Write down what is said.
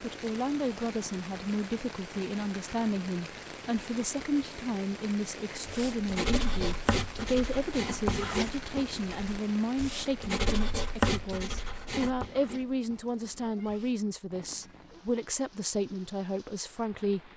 But Orlando Brotherson had no difficulty in understanding him, and for the second time in this extraordinary interview he gave evidences of agitation and of a mind shaken from its equipoise. "You have every reason to understand my reasons for this will accept the statement, I hope, as frankly